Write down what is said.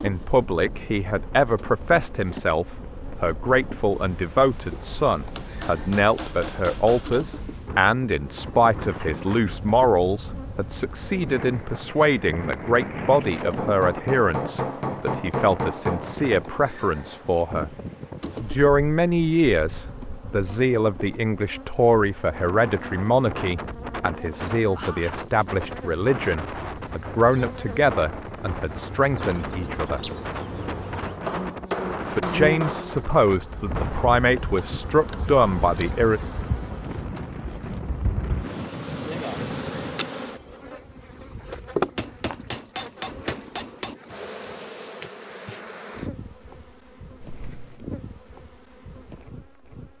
In public he had ever professed himself her grateful and devoted son, had knelt at her altars, and, in spite of his loose morals, had succeeded in persuading the great body of her adherents that he felt a sincere preference for her. During many years the zeal of the English Tory for hereditary monarchy and his zeal for the established religion had grown up together and had strengthened each other. But James supposed that the Primate was struck dumb by the